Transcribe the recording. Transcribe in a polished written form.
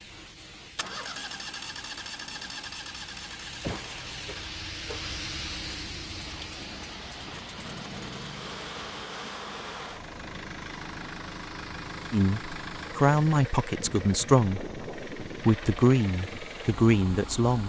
Crown my pockets good and strong with the green that's long.